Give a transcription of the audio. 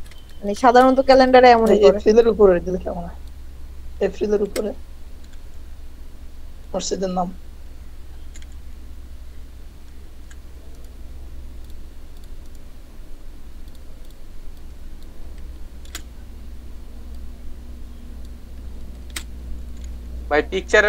মানে সাধারণত ক্যালেন্ডারে এমনই করে এপ্রিলের উপরে দিলে কেমন হয় এপ্রিলের উপরে মসজিদের নাম ভাই পিকচারে